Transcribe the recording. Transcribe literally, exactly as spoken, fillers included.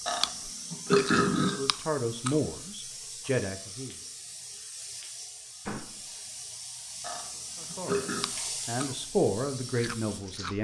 Tardos Mors, Jeddak Ahur. And a score of the great nobles of the